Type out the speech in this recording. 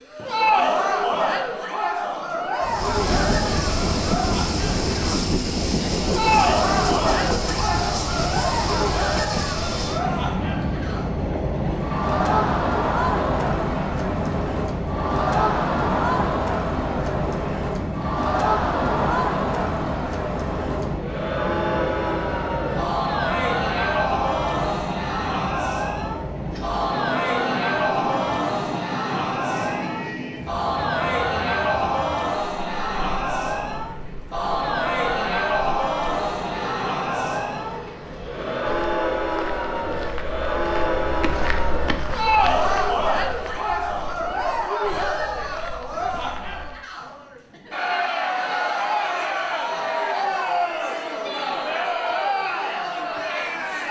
(no speech)